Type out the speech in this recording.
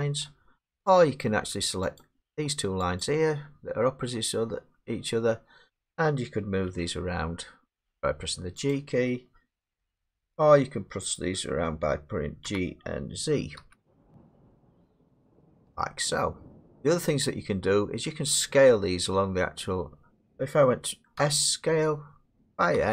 lines, or you can actually select these two lines here that are opposite each other, and you could move these around by pressing the G key, or you can push these around by putting G and Z, like so. The other things that you can do is you can scale these along the actual, if I went to S scale by